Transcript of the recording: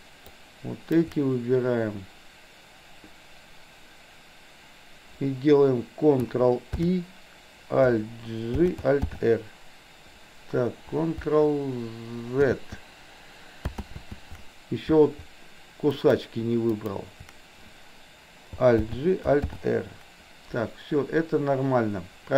Вот эти выбираем. И делаем Ctrl-I, Alt-G, Alt-R. Так, Ctrl-Z. Еще вот кусачки не выбрал. Alt-G, Alt-R. Так, все, это нормально.